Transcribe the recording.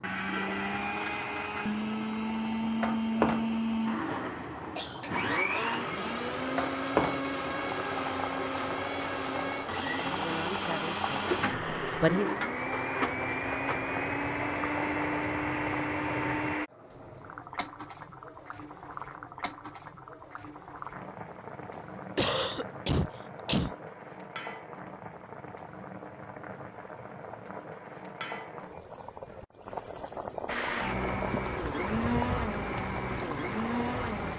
But he...